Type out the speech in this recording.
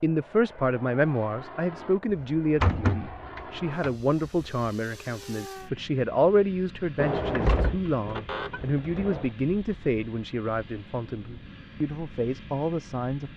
In the first part of my memoirs, I have spoken of Juliet's beauty. She had a wonderful charm in her countenance, but she had already used her advantages too long, and her beauty was beginning to fade when she arrived in Fontainebleau. Beautiful face, all the signs of